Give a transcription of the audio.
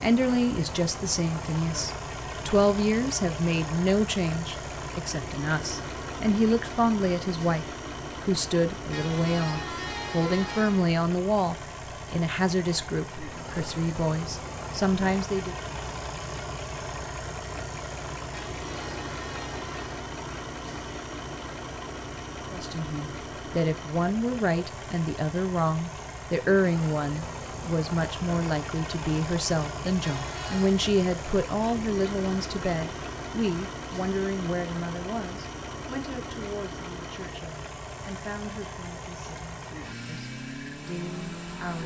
Enderley is just the same, Phineas. 12 years have made no change, except in us." And he looked fondly at his wife, who stood a little way off, holding firmly on the wall, in a hazardous group of her 3 boys. Sometimes they did. Question him that if one were right and the other wrong, the erring one was much more likely to be herself than John. And when she had put all her little ones to bed, we, wondering where their mother was, went out towards the little churchyard, and found her quietly sitting through the first daily hours